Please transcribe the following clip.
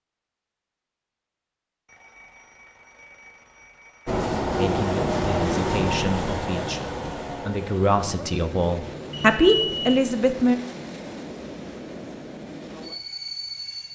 making it the anticipation of each and the curiosity of all. Happy, Elizabeth